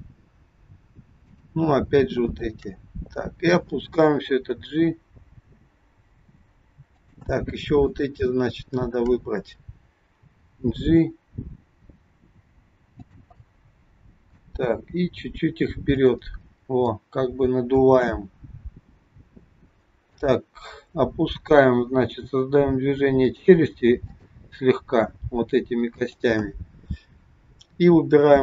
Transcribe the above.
Ну, опять же вот эти. Так, и опускаем все это G. Так, еще вот эти, значит, надо выбрать. G. Так, и чуть-чуть их вперед. О, как бы надуваем. Так, опускаем, значит, создаем движение челюсти слегка, вот этими костями. И убираем